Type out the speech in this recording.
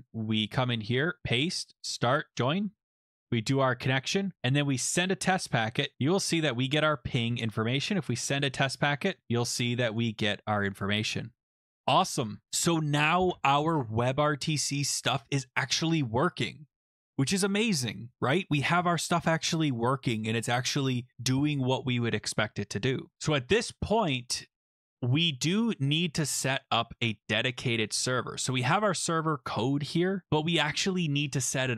We come in here, paste, start, join. We do our connection, and then we send a test packet. You will see that we get our ping information. If we send a test packet, you'll see that we get our information. Awesome. So now our WebRTC stuff is actually working, which is amazing, right? We have our stuff actually working, and it's actually doing what we would expect it to do. So at this point, we do need to set up a dedicated server. So we have our server code here, but we actually need to set an